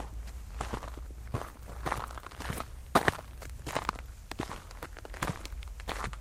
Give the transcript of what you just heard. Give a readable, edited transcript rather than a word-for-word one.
(no speech)